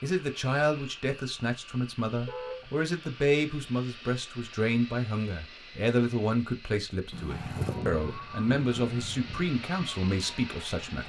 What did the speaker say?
Is it the child which death has snatched from its mother? Or is it the babe whose mother's breast was drained by hunger, ere the little one could place lips to it? Pharaoh and members of his Supreme Council may speak of such matters.